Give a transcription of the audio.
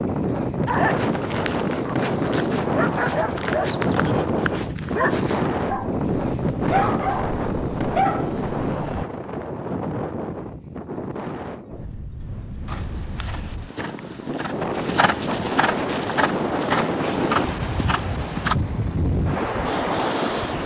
(no speech)